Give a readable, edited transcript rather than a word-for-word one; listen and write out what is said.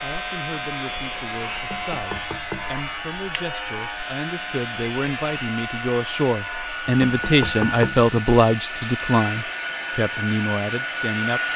I often heard them repeat the word aside, and from their gestures I understood they were inviting me to go ashore, an invitation I felt obliged to decline," Captain Nemo added, standing up.